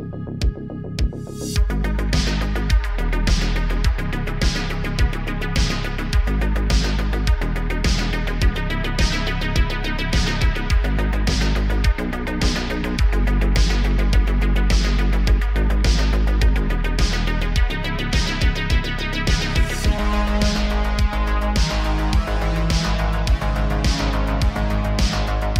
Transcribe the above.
(no speech)